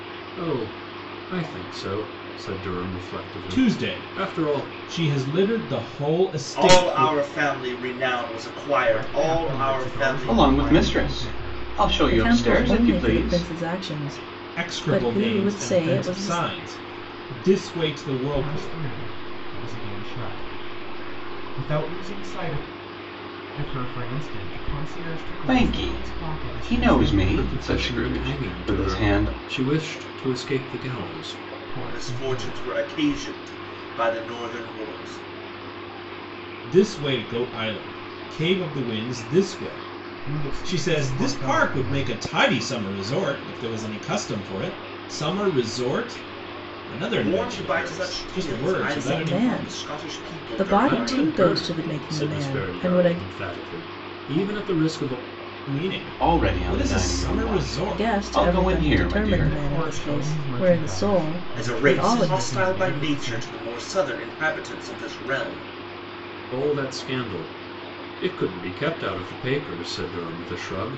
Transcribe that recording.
Oh, I think so, said Durham reflectively. Tuesday. After all, she has littered the whole estate. All our family renown was acquired. All our family... Along with Mistress. I'll show you upstairs, if you please. The prince's actions. Execrable names and offensive signs. This way to the whirlpool. It was again shut. Without losing sight of her for an instant, the concierge took Thanky. He knows me, said Scrooge, with his hand. She wished to escape the gallows. Misfortunes were occasioned by the northern wars. This way to Goat Island. Cave of the Winds this way. She says this park would make a tidy summer resort if there was any custom for it. Summer resort? Another invention. Just words without any man. The body too goes to the making of man. And when even at the risk of meaning. Already on the dining room. What is a summer resort? Guest I'll go in here, my dear. The man in this case, wherein the soul, as a race hostile by nature to the more southern inhabitants of this realm. Oh, that scandal. It couldn't be kept out of the papers, said Durham with a shrug.